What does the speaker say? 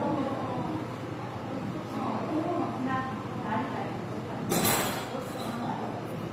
(no speech)